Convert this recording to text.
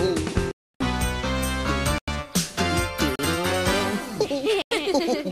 (no speech)